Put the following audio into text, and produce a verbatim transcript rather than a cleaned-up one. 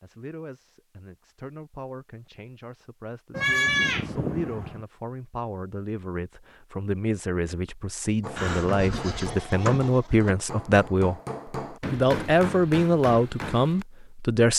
As little as an external power can change or suppress the will, so little can a foreign power deliver it from the miseries which proceed from the life which is the phenomenal appearance of that will, without ever being allowed to come to their